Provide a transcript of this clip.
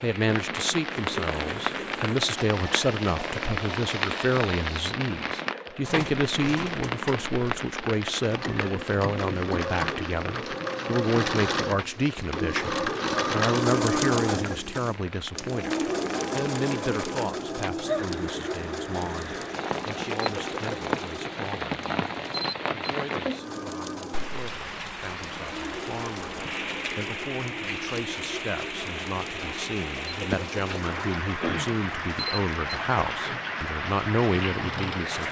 They had managed to seat themselves, and Mrs. Dale had said enough to put her visitor fairly at his ease. "Do you think it is he?" were the first words which Grace said when they were fairly on their way back together. "They were going to make the Archdeacon a bishop, and I remember hearing that he was terribly disappointed." Then many bitter thoughts passed through Mrs. Dale's mind, and she almost envied Grace Crawley a little. The boy they settled on worked hard to found himself on a farm road, and before he could retrace his steps so as not to be seen, he met a gentleman whom he presumed to be the owner of the house, and not knowing that it would need me so